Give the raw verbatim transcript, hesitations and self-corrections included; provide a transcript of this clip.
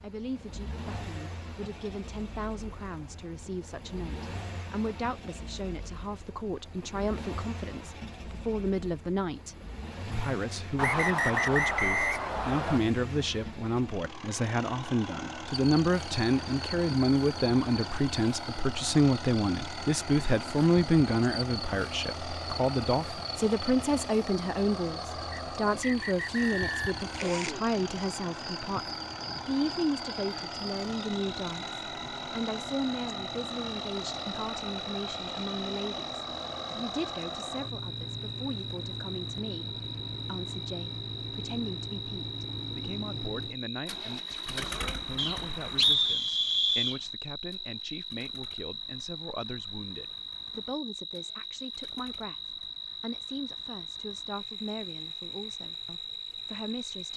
I believe the Duke of Buckingham would have given ten thousand crowns to receive such a note, and would doubtless have shown it to half the court in triumphant confidence before the middle of the night. The pirates, who were headed by George Booth, now commander of the ship, went on board, as they had often done, to the number of ten, and carried money with them under pretense of purchasing what they wanted. This Booth had formerly been gunner of a pirate ship, called the Dolphin. So the princess opened her own balls, dancing for a few minutes with the floor entirely to herself and partner. The evening was devoted to learning the new dance, and I saw Mary busily engaged imparting information among the ladies. You did go to several others before you thought of coming to me, answered Jane, pretending to be piqued. They came on board in the night and were not without resistance, in which the captain and chief mate were killed and several others wounded. The boldness of this actually took my breath, and it seems at first to have startled Mary a little also, for her mistress